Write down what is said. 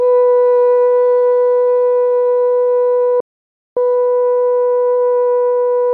(no speech)